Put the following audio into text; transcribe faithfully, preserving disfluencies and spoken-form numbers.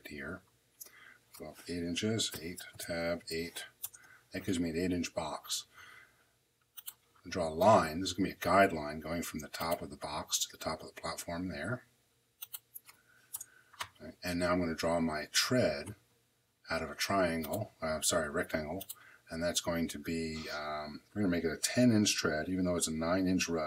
here. Go up eight inches, eight, tab, eight. That gives me an eight inch box. I draw a line. This is going to be a guideline going from the top of the box to the top of the platform there. Right. And now I'm going to draw my tread out of a triangle, uh, sorry, a rectangle, and that's going to be, um, we're going to make it a ten inch tread, even though it's a nine inch rut.